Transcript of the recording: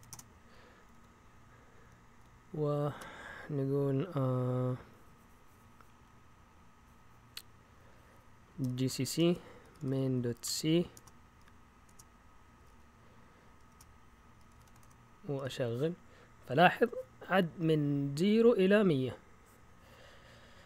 ونقول gcc main.c وأشغل. فلاحظ عد من 0 إلى 100.